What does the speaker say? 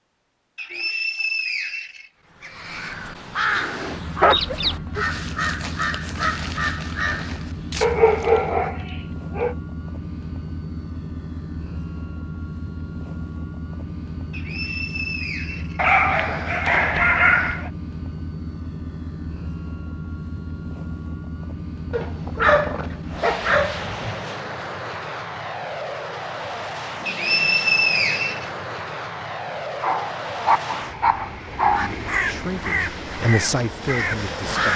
And the sight filled him with disgust.